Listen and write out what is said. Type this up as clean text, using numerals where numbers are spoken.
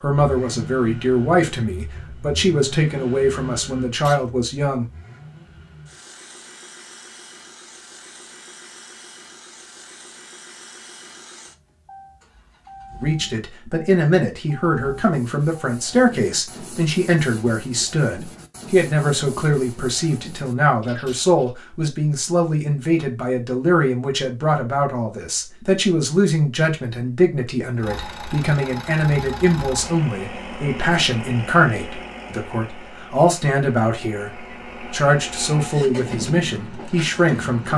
Her mother was a very dear wife to me, but she was taken away from us when the child was young. Reached it, but in a minute he heard her coming from the front staircase, and she entered where he stood. He had never so clearly perceived till now that her soul was being slowly invaded by a delirium which had brought about all this, that she was losing judgment and dignity under it, becoming an animated impulse only, a passion incarnate. The court. I'll stand about here. Charged so fully with his mission, he shrank from